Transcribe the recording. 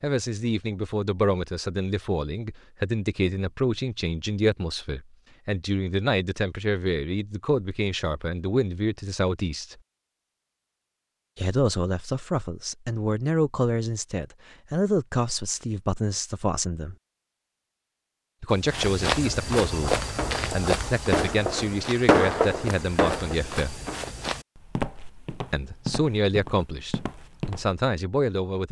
ever since the evening before the barometer suddenly falling had indicated an approaching change in the atmosphere, and during the night the temperature varied, the cold became sharper, and the wind veered to the southeast. He had also left off ruffles and wore narrow collars instead, and little cuffs with sleeve buttons to fasten them. The conjecture was at least a plausible one, and the detective began to seriously regret that he had embarked on the affair. And so nearly accomplished. And sometimes he boiled over with